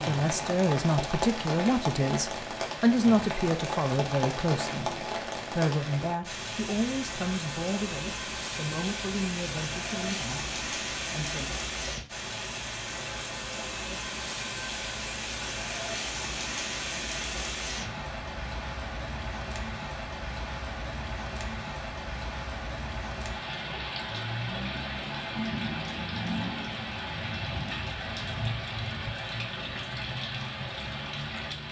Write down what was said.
Celeste is not particular what it is, and does not appear to follow it very closely. Further than that, he always comes bored away the moment when the new adventure to leave off, and says,